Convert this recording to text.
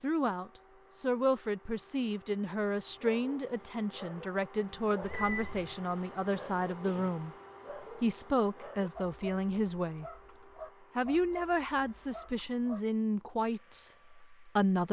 Throughout, Sir Wilfrid perceived in her a strained attention directed toward the conversation on the other side of the room. He spoke as though feeling his way. "Have you never had suspicions in quite another